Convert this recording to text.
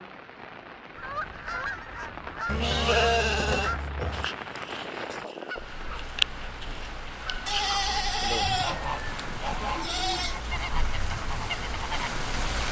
Hello.